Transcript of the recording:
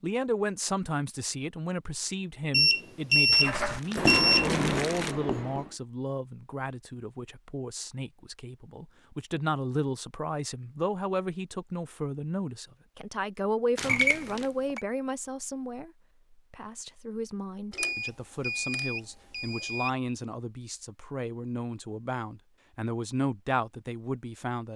Leander went sometimes to see it, and when it perceived him, it made haste to meet him, showing him all the little marks of love and gratitude of which a poor snake was capable, which did not a little surprise him, though, however, he took no further notice of it. "Can't I go away from here, run away, bury myself somewhere?" passed through his mind. At the foot of some hills, in which lions and other beasts of prey were known to abound, and there was no doubt that they would be found